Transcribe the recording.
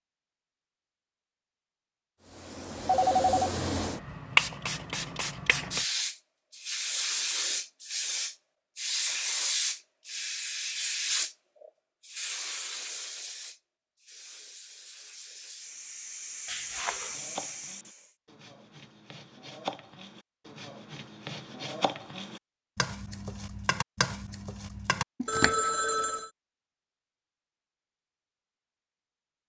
(no speech)